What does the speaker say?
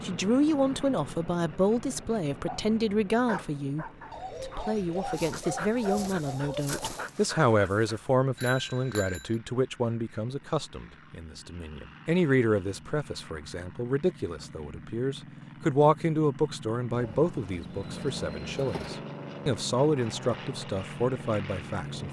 She drew you onto an offer by a bold display of pretended regard for you, to play you off against this very young man, I've no doubt. This, however, is a form of national ingratitude to which one becomes accustomed in this dominion. Any reader of this preface, for example, ridiculous though it appears, could walk into a bookstore and buy both of these books for 7 shillings. Of solid instructive stuff fortified by facts and